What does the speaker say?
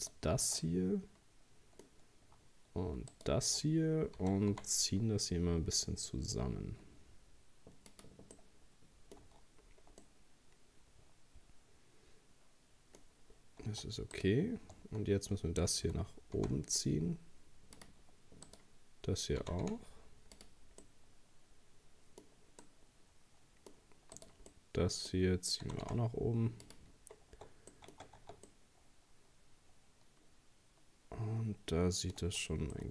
das hier und ziehen das hier mal ein bisschen zusammen. Das ist okay. Und jetzt müssen wir das hier nach oben ziehen. Das hier auch. Das hier ziehen wir auch nach oben. Und da sieht das schon